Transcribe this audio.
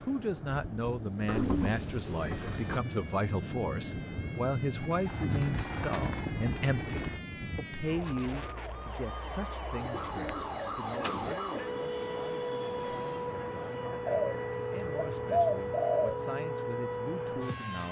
Who does not know the man who masters life and becomes a vital force, while his wife remains dull and empty? Pay you to get such things straight, to know a little of what the wise men of the past have thought about life, and more especially what science with its new tools of knowledge